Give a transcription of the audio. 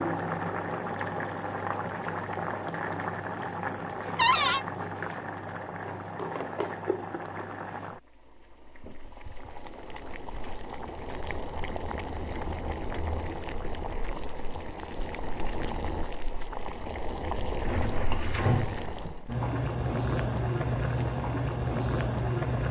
(no speech)